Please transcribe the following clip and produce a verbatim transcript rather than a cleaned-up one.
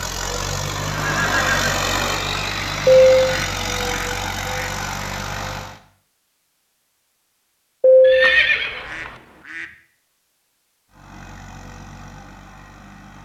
(no speech)